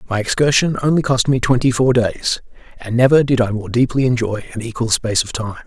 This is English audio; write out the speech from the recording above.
My excursion only cost me 24 days, and never did I more deeply enjoy an equal space of time.